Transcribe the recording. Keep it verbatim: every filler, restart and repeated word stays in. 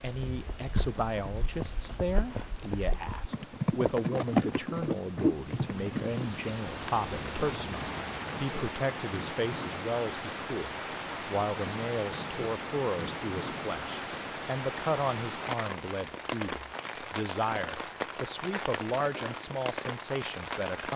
Any exobiologists there? Leah asked, with a woman's eternal ability to make any general topic personal. He protected his face as well as he could, while the nails tore furrows through his flesh, and the cut on his arm bled freely. Desire, the sweep of large and small sensations that accompany